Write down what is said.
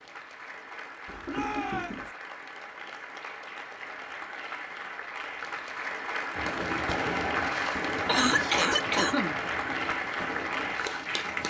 (no speech)